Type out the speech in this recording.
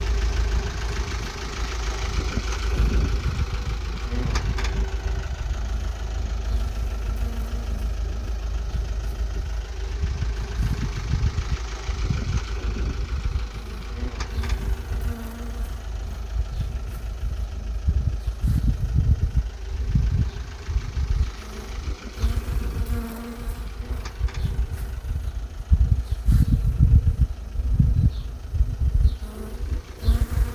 (no speech)